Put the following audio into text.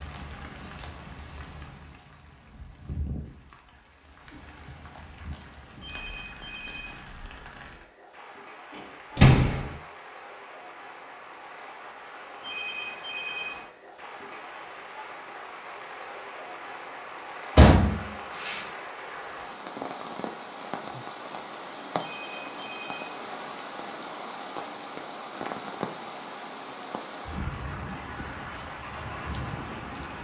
(no speech)